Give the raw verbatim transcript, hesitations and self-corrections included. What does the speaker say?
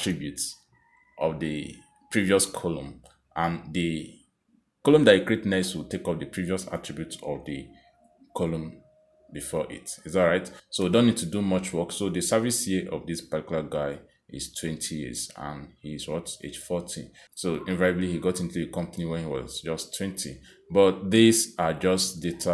attributes of the previous column, and the column that you create next will take up the previous attributes of the column before it. Is that right? So we don't need to do much work. So the service year of this particular guy is twenty years, and he's what, age forty. So invariably he got into the company when he was just twenty. But these are just data